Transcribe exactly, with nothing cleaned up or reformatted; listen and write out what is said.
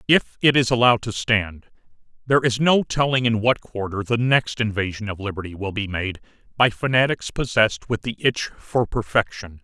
if it is allowed to stand. There is no telling in what quarter the next invasion of liberty will be made by fanatics possessed with the itch for perfection.